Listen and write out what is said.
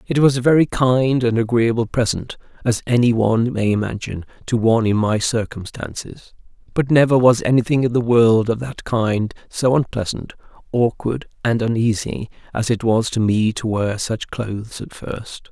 It was a very kind and agreeable present, as anyone may imagine, to one in my circumstances. But never was anything in the world of that kind so unpleasant, awkward, and uneasy as it was to me to wear such clothes at first.